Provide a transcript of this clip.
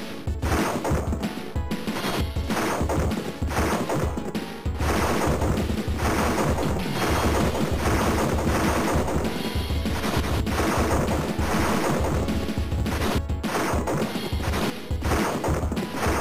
(no speech)